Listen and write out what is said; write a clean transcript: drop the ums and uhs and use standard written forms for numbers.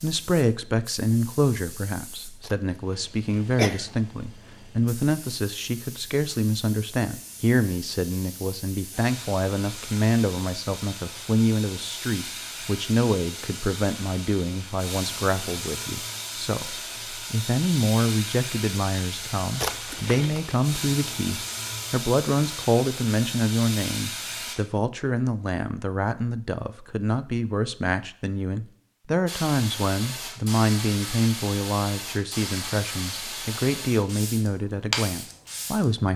"Miss Bray expects an enclosure, perhaps," said Nicholas, speaking very distinctly, and with an emphasis she could scarcely misunderstand. "Hear me," said Nicholas, "and be thankful I have enough command over myself not to fling you into the street, which no aid could prevent my doing if I once grappled with you. So, if any more rejected admirers come, they may come through the key. Her blood runs cold at the mention of your name. The vulture and the lamb, the rat and the dove, could not be worse matched than you and—" "There are times when, the mind being painfully alive to receive impressions, a great deal may be noted at a glance. Why was my